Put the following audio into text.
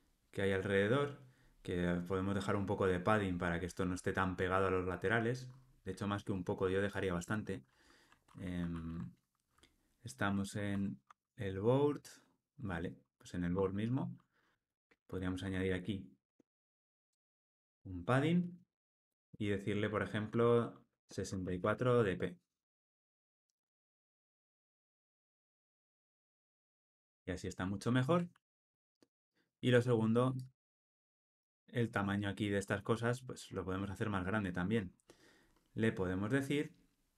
que hay alrededor, que podemos dejar un poco de padding para que esto no esté tan pegado a los laterales. De hecho, más que un poco, yo dejaría bastante. Estamos en el board, vale, pues en el board mismo podríamos añadir aquí un padding y decirle, por ejemplo, 64 dp. Y así está mucho mejor. Y lo segundo, el tamaño aquí de estas cosas, pues lo podemos hacer más grande también. Le podemos decir